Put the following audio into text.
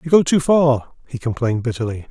"You go too far," he complained bitterly.